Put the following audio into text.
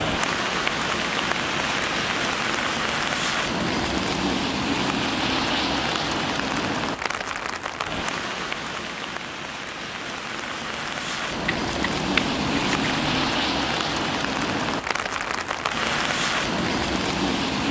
(no speech)